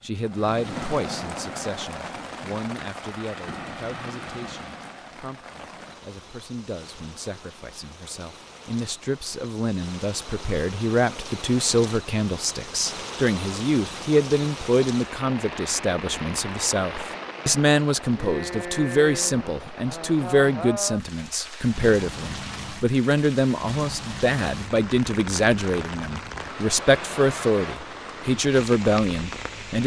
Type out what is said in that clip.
She had lied twice in succession, one after the other, without hesitation, promptly, as a person does when sacrificing herself. In the strips of linen thus prepared, he wrapped the 2 silver candlesticks. During his youth, he had been employed in the convict establishments of the South. This man was composed of 2 very simple and 2 very good sentiments, comparatively, but he rendered them almost bad by dint of exaggerating them: respect for authority, hatred of rebellion,